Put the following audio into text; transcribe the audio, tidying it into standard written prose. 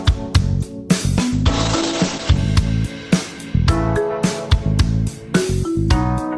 (no speech)